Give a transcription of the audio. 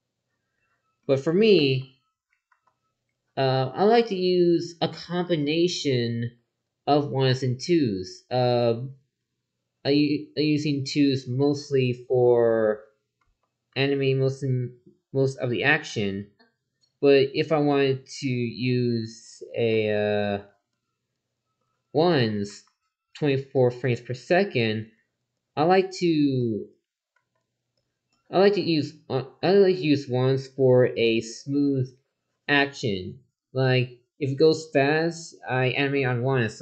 But for me, I like to use a combination of 1s and 2s. I'm using 2s mostly for animating most of the action. But if I wanted to use a 1s, 24 frames per second, I like to use 1s for a smooth action. Like if it goes fast, I animate on 1s.